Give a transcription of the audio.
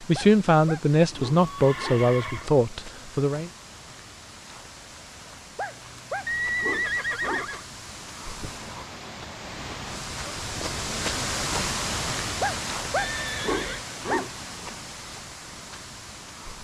We soon found that the nest was not built so well as we thought, for the rain.